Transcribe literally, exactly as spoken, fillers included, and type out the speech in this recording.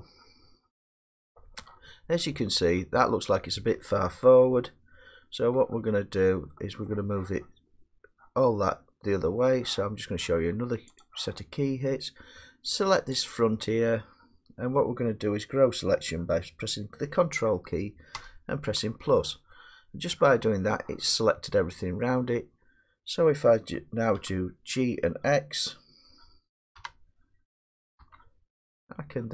As you can see, that looks like it's a bit far forward. So what we're going to do is we're going to move it all that the other way. So I'm just going to show you another set of key hits. Select this front here, and what we're going to do is grow selection by pressing the control key and pressing plus. And just by doing that, it's selected everything around it. So if I now do G and X, I can